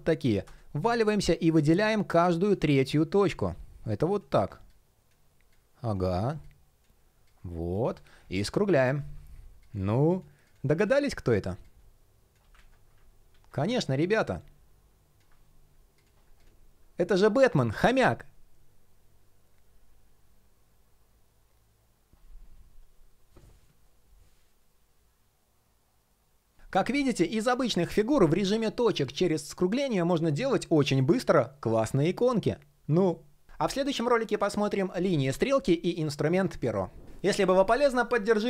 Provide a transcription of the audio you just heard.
такие. Вваливаемся и выделяем каждую третью точку. Это вот так. Ага. Вот. И скругляем. Ну, догадались, кто это? Конечно, ребята. Это же Бэтмен, хомяк. Как видите, из обычных фигур в режиме точек через скругление можно делать очень быстро классные иконки. Ну, а в следующем ролике посмотрим линии стрелки и инструмент перо. Если было полезно, поддержите.